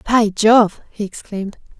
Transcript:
"By Jove!" he exclaimed.